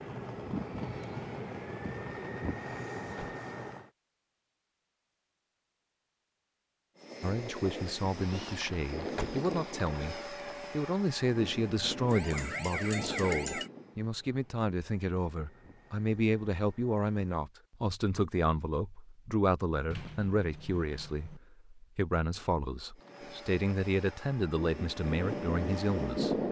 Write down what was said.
Orange, which he saw beneath the shade. He would not tell me. He would only say that she had destroyed him, body and soul. You must give me time to think it over. I may be able to help you, or I may not. Austin took the envelope, drew out the letter, and read it curiously. It ran as follows, stating that he had attended the late Mr. Merritt during his illness.